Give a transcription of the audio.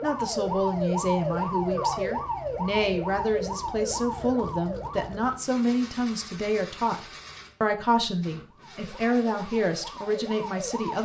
Not the sole Bolognese am I who weeps here; nay, rather is this place so full of them, that not so many tongues to day are taught. For I caution thee, if e'er thou hearest originate my city